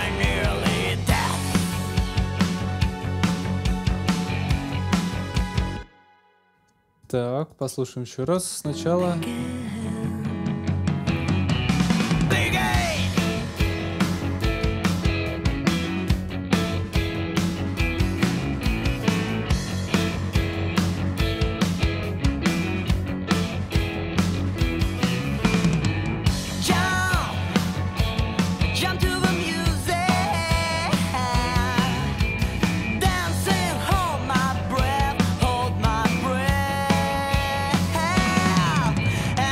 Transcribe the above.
nearly death. Так, послушаем еще раз сначала.